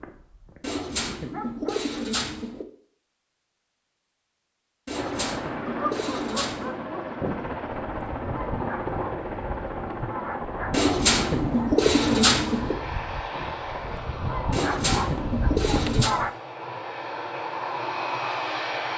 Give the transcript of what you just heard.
(no speech)